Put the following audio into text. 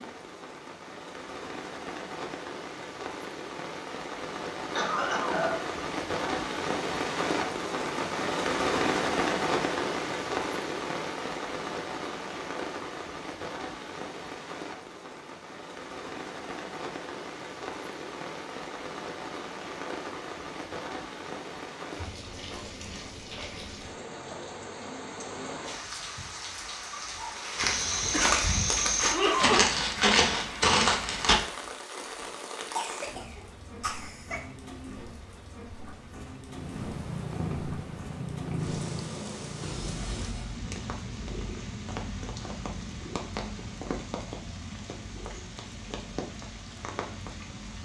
(no speech)